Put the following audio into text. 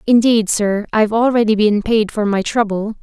Indeed, sir, I've already been paid for my trouble.